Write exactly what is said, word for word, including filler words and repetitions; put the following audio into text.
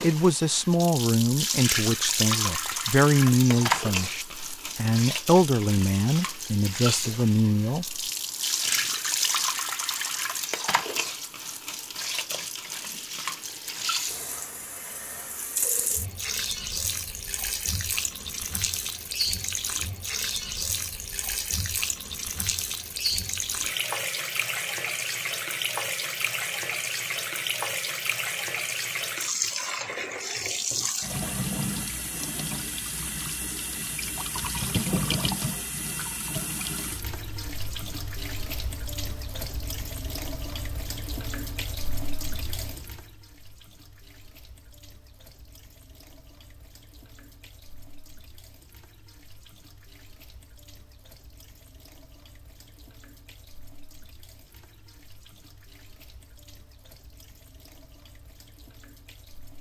It was a small room into which they looked, very meanly furnished. An elderly man in the dress of a menial,